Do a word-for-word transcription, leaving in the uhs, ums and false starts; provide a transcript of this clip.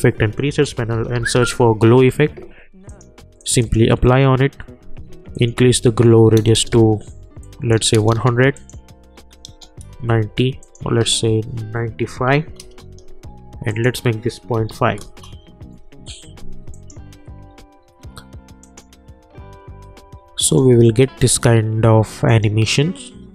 effect and presets panel and search for glow effect. Simply apply on it. Increase the glow radius to, let's say, one hundred, ninety, or let's say ninety-five, and let's make this zero point five. So we will get this kind of animations.